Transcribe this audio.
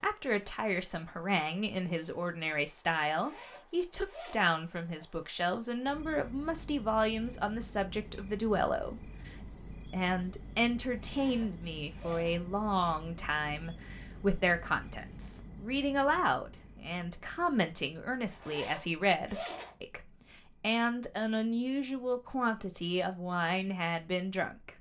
After a tiresome harangue in his ordinary style, he took down from his bookshelves a number of musty volumes on the subject of the duello, and entertained me for a long time with their contents, reading aloud, and commenting earnestly as he read, and an unusual quantity of wine had been drunk.